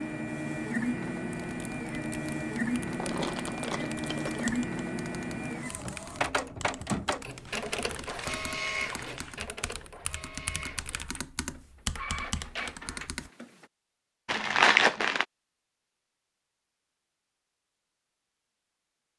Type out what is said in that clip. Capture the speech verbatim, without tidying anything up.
(no speech)